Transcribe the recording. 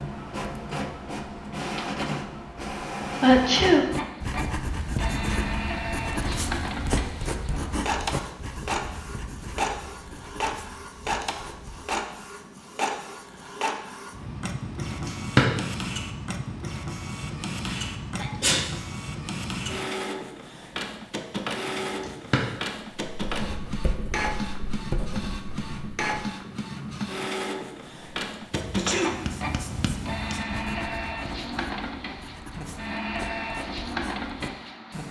Achoo!